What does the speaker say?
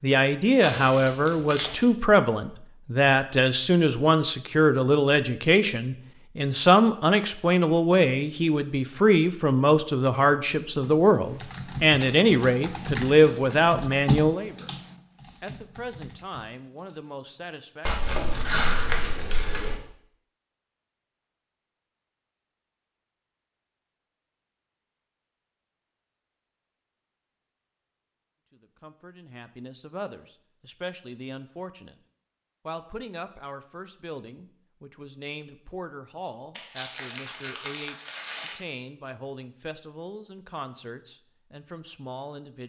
The idea, however, was too prevalent that as soon as one secured a little education, in some unexplainable way he would be free from most of the hardships of the world, and at any rate could live without manual labor. At the present time, one of the most satisfactory to the comfort and happiness of others, especially the unfortunate. While putting up our first building, which was named Porter Hall after Mr. A.H. Taine by holding festivals and concerts, and from small individual